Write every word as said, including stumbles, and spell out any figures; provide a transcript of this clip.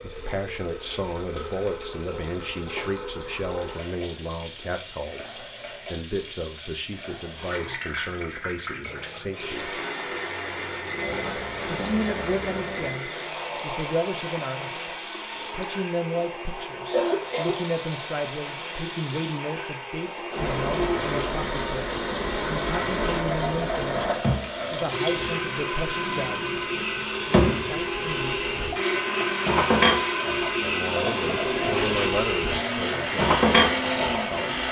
The passionate song of the bullets and the banshee shrieks of shells remained loud catcalls and bits of Bashis's advice concerning places of safety. To see him at work at his desk, with the relish of an artist, touching them like pictures, looking at them sideways, taking weighty notes of dates in his mouth and his pocketbook, and contemplating them when finished, with a high sense of their precious value, was a sight as useless. Moreover, over my letters I spread a black cloth of white felt,